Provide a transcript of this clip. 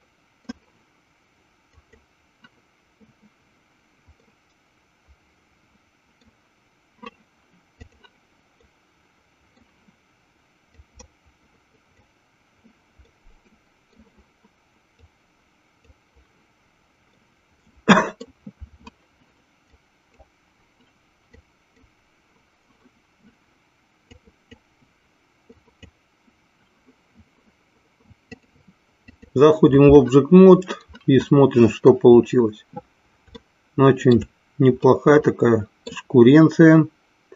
Заходим в Object Mode и смотрим, что получилось. Очень неплохая такая скуренция.